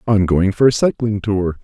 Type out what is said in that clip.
I'm going for a cycling tour.